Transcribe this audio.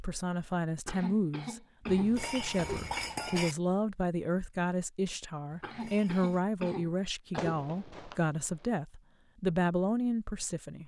personified as Tammuz, the youthful shepherd, who was loved by the earth goddess Ishtar and her rival Eresh-Kigal, goddess of death, the Babylonian Persephone.